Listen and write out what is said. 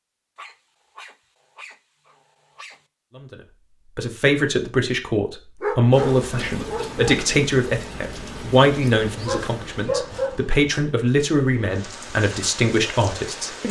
Londoner, but a favourite at the British court, a model of fashion, a dictator of etiquette, widely known for his accomplishments, the patron of literary men and of distinguished artists.